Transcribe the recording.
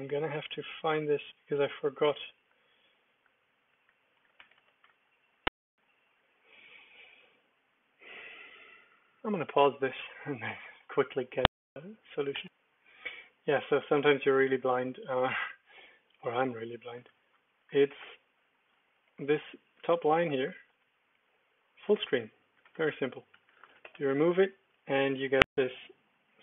I'm going to have to find this because I forgot. I'm going to pause this and then quickly get a solution. Yeah, so sometimes you're really blind, or I'm really blind. It's this top line here, full screen, very simple. You remove it and you get this